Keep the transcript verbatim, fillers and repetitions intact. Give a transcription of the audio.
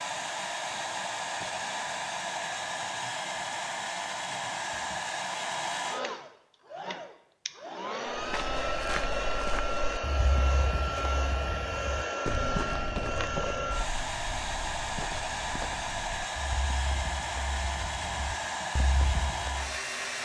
(no speech)